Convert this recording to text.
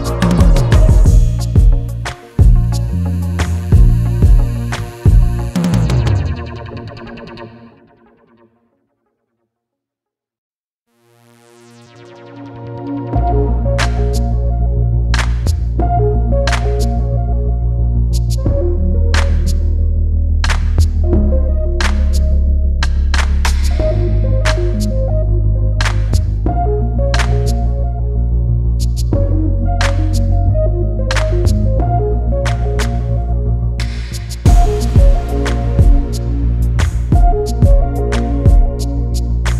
(no speech)